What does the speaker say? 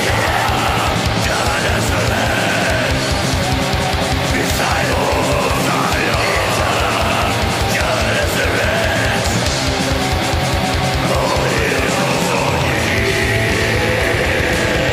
(no speech)